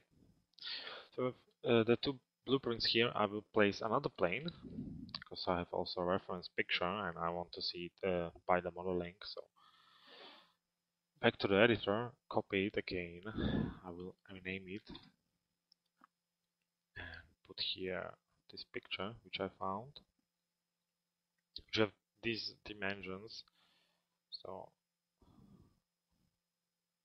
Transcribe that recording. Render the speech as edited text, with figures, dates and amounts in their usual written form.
So the two blueprints here, I will place another plane because I have also a reference picture and I want to see it by the model link. So back to the editor, copy it again. I will rename it and put here this picture which I found, which have these dimensions. So